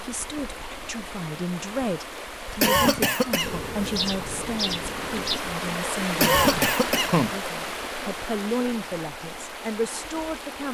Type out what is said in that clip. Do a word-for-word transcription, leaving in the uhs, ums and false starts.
He stood petrified in dread till he hit his hand and she heard stairs creak and ascending. Had purloined the letters and restored the camp